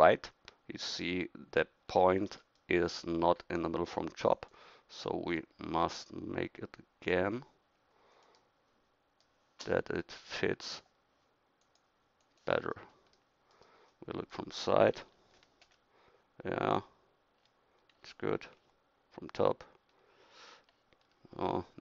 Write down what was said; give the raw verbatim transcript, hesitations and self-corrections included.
right, you see the point is not in the middle from the top. So we must make it again that it fits better. We look from the side. Yeah, it's good. From top. Oh,